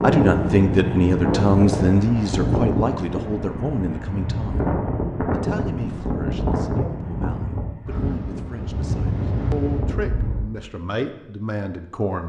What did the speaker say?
I do not think that any other tongues than these are quite likely to hold their own in the coming time. Italian may flourish in the city of the Po Valley, but only with French beside it. Old trick, Mr. Mate, demanded Corn.